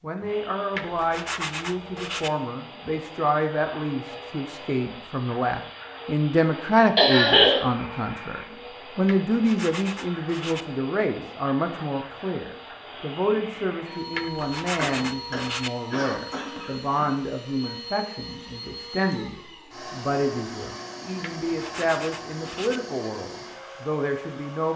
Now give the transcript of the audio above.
When they are obliged to yield to the former, they strive at least to escape from the latter. In democratic ages, on the contrary, when the duties of each individual to the race are much more clear, devoted service to any one man becomes more rare. The bond of human affection is extended, but it will even be established in the political world, though there should be no